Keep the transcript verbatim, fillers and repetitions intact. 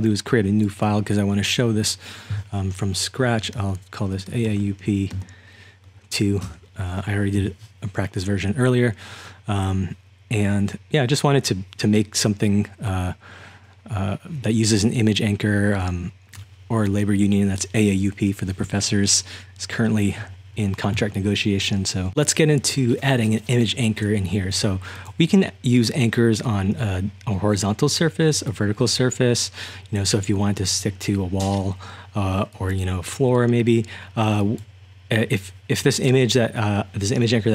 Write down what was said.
do is create a new file because I want to show this um, from scratch. I'll call this A A U P two. Uh, I already did a practice version earlier. Um, and yeah, I just wanted to, to make something uh, uh, that uses an image anchor um, or labor union. That's A A U P for the professors. It's currently in contract negotiation. So let's get into adding an image anchor in here. So we can use anchors on a, a horizontal surface, a vertical surface, you know, so if you want to stick to a wall uh, or, you know, floor maybe, uh, if, if this image that, uh, this image anchor